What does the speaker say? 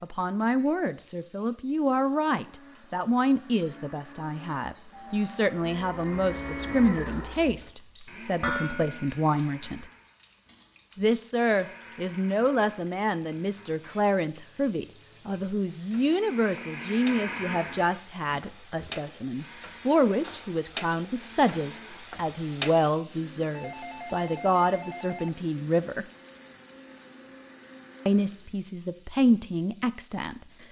"Upon my word, Sir Philip, you are right. That wine is the best I have. You certainly have a most discriminating taste," said the complacent wine merchant. "This, sir, is no less a man than Mr. Clarence Hervey, of whose universal genius you have just had a specimen, for which he was crowned with sedges, as he well deserved, by the god of the Serpentine River. Finest pieces of painting extant.